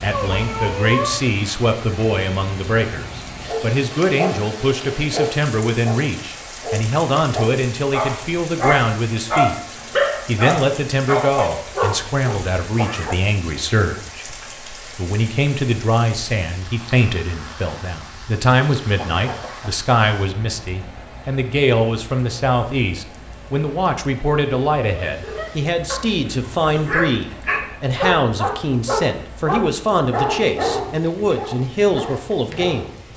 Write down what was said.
At length a great sea swept the boy among the breakers, but his good angel pushed a piece of timber within reach, and he held on to it until he could feel the ground with his feet. He then let the timber go, and scrambled out of reach of the angry surge. But when he came to the dry sand, he fainted and fell down. The time was midnight, the sky was misty, and the gale was from the southeast, when the watch reported a light ahead. He had steeds of fine breed, and hounds of keen scent, for he was fond of the chase, and the woods and hills were full of game.